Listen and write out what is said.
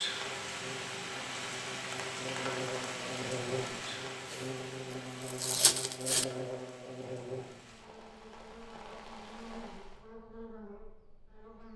(no speech)